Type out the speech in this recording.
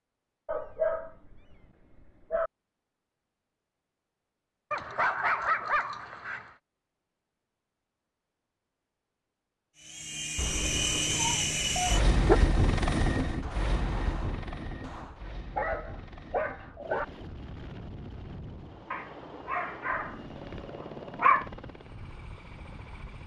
(no speech)